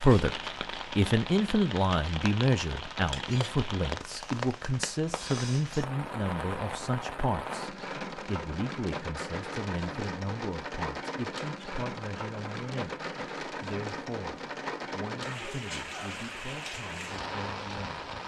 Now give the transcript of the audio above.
Further, if an infinite line be measured out in foot lengths, it will consist of an infinite number of such parts. It will equally consist of an infinite number of parts if each part measured on one end. Therefore, 1 infinity would be 12 times as long as 1.